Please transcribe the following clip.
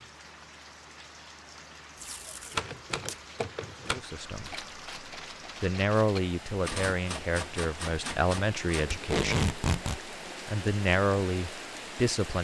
System. The narrowly utilitarian character of most elementary education, and the narrowly disciplinary